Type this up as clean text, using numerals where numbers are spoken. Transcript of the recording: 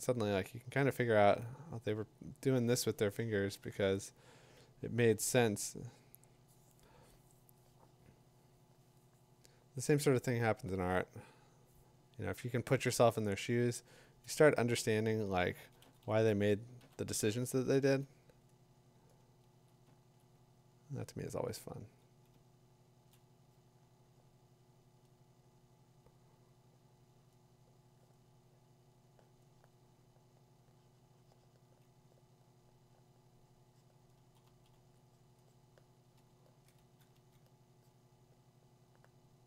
suddenly, like, you can kind of figure out they were doing this with their fingers because it made sense. The same sort of thing happens in art. You know, if you can put yourself in their shoes, you start understanding, like, why they made the decisions that they did. And that to me is always fun.